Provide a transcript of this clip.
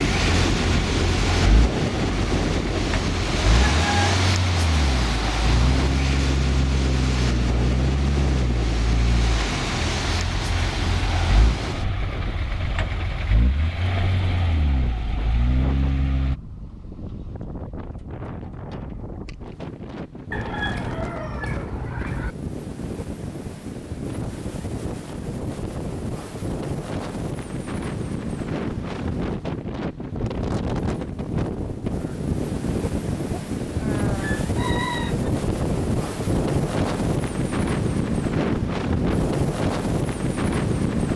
(no speech)